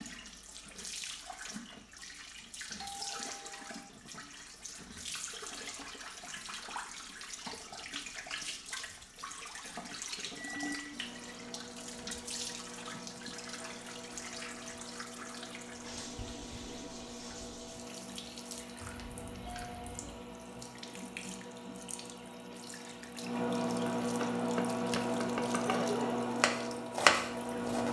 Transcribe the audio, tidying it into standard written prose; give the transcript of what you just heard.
(no speech)